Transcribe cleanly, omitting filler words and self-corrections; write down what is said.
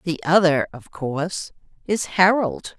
The other, of course, is Harold.